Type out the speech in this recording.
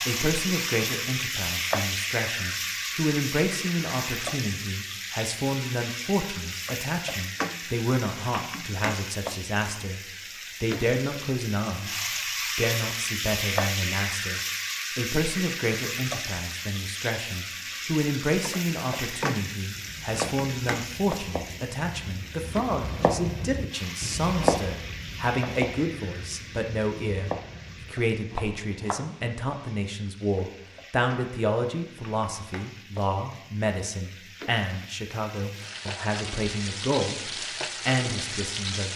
a person of greater enterprise and discretion, who in embracing an opportunity has formed an unfortunate attachment. They were not hot to hazard such disaster. They dared not close an eye, dare not see better than their master. A person of greater enterprise than discretion, who in embracing an opportunity has formed an unfortunate attachment. The frog is a diligent songster, having a good voice but no ear. He created patriotism and taught the nation's war, founded theology, philosophy, law, medicine, and Chicago has a plating of gold, and his twistings of